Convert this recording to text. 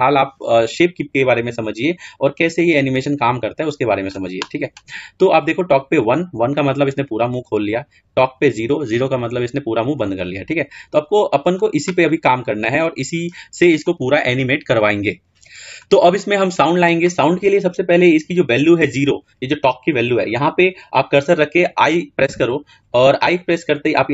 हाल आप शेप के बारे में समझिए और कैसे ये एनिमेशन काम करता है उसके बारे में समझिए, ठीक है। तो आप देखो टॉक पे 1 का मतलब इसने पूरा मुंह खोल लिया, टॉक पे 0 का मतलब इसने पूरा मुंह बंद कर लिया, ठीक है। तो अपन को इसी पे अभी काम करना है और इसी से इसको पूरा एनिमेट करवाएंगे। तो अब इसमें हम साउंड लाएंगे। साउंड के लिए सबसे पहले इसकी जो वैल्यू है 0, ये जो टॉक की वैल्यू है, यहाँ पे आप कर्सर रख के आई प्रेस करो और आई प्रेस करते ही आप